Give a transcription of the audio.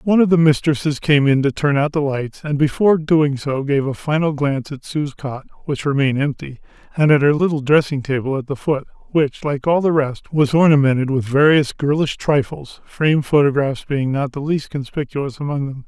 One of the mistresses came in to turn out the lights, and before doing so gave a final glance at Sue's cot, which remained empty, and at her little dressing table at the foot, which, like all the rest, was ornamented with various girlish trifles, framed photographs being not the least conspicuous among them.